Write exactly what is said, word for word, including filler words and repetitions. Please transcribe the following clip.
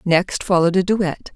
Next followed a duet.